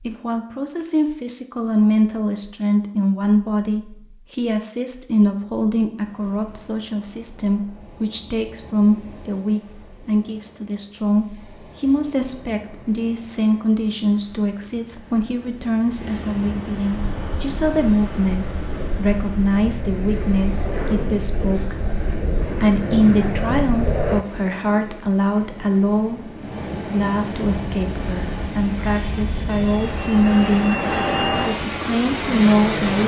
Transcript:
If while processing physical and mental strength in one body, he assists in upholding a corrupt social system which takes from the weak and gives to the strong, he must expect these same conditions to exist when he returns as a weakling. You saw the movement, recognized the weakness it bespoke, and in the triumph of her heart allowed a low laugh to escape her, and practiced by all human beings, but the claim to know the